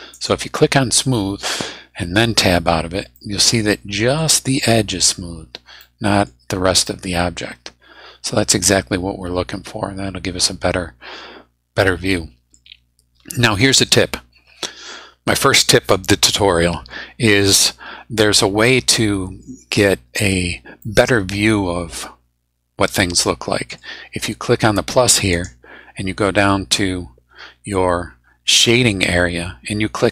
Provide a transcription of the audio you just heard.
So if you click on smooth and then tab out of it, you'll see that just the edge is smooth, not the rest of the object. So that's exactly what we're looking for, and that'll give us a better view. Now here's a tip. My first tip of the tutorial is there's a way to get a better view of what things look like. If you click on the plus here and you go down to your shading area and you click